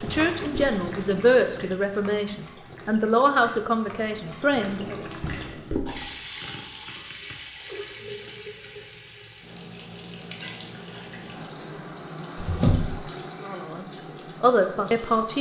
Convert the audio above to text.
The Church in general was averse to the Reformation, and the Lower House of Convocation framed others by their party